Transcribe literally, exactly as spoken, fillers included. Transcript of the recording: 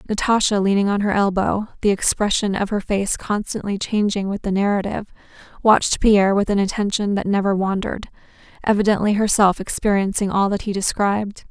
Natasha leaning on her elbow, the expression of her face constantly changing with the narrative, watched Pierre with an attention that never wandered, evidently herself experiencing all that he described.